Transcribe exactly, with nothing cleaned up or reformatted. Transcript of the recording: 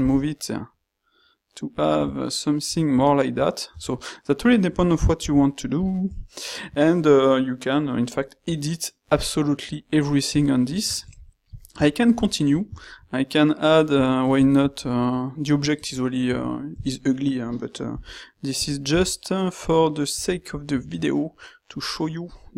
move it to have something more like that. So that really depends on what you want to do, and uh, you can uh, in fact edit absolutely everything on this. I can continue. I can add, uh, why not, uh, the object is really, uh, is ugly, uh, but uh, this is just uh, for the sake of the video to show you